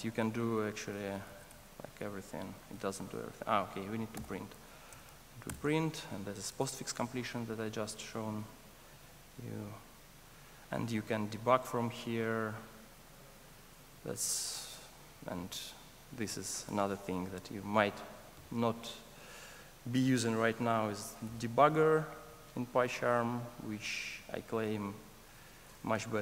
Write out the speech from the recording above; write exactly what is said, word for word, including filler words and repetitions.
You can do actually like everything. It doesn't do everything. Ah, okay, we need to print. To print, and that is postfix completion that I just shown you. And you can debug from here. That's, and this is another thing that you might not be using right now is debugger in PyCharm, which I claim much better